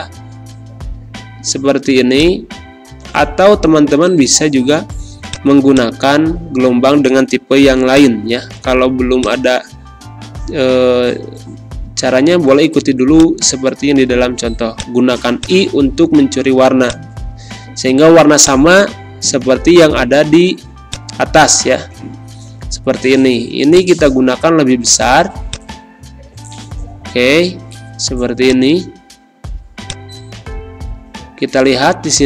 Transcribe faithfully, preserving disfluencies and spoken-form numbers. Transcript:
seperti ini, atau teman-teman bisa juga menggunakan gelombang dengan tipe yang lain ya. Kalau belum ada e, caranya, boleh ikuti dulu seperti yang di dalam contoh. Gunakan I untuk mencuri warna sehingga warna sama seperti yang ada di atas ya, seperti ini. Ini kita gunakan lebih besar. Oke, seperti ini. Kita lihat di sini